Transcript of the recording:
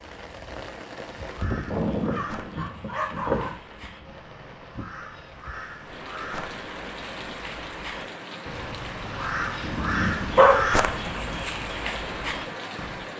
(no speech)